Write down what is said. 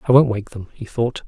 I won't wake them, he thought.